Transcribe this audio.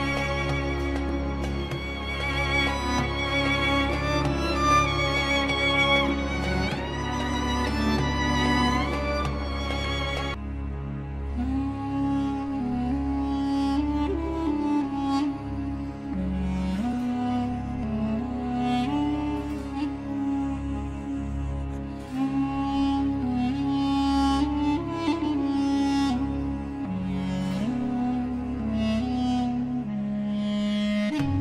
(no speech)